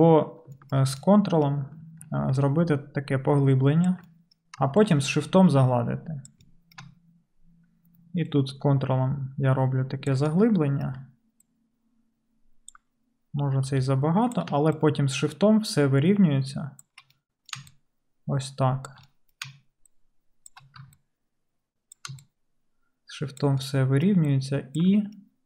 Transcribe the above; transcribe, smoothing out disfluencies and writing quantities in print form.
з контролом зробити таке поглиблення, а потім з шифтом загладити. І тут з контролом я роблю таке заглиблення. Може це і забагато, але потім з шифтом все вирівнюється. Ось так. З шифтом все вирівнюється і